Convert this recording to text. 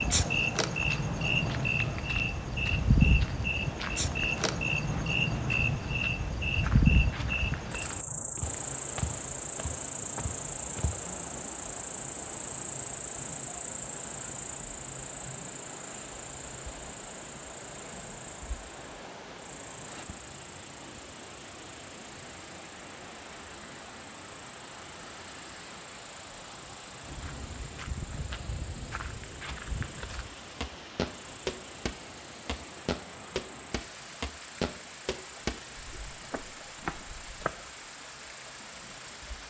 (no speech)